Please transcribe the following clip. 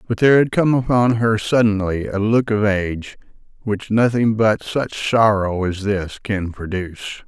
But there had come upon her suddenly a look of age, which nothing but such sorrow as this can produce.